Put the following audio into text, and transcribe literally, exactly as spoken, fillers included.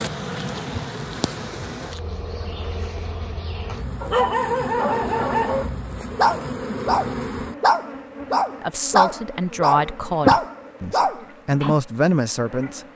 of salted and dried cod. And the most venomous serpents